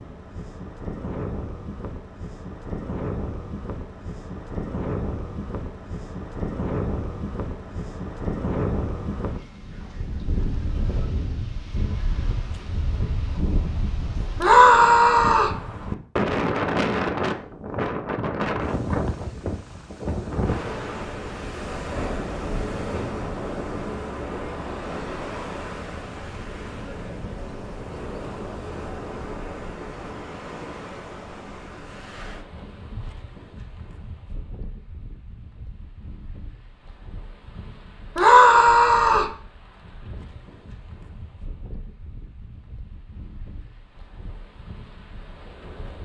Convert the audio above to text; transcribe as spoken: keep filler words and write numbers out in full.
(no speech)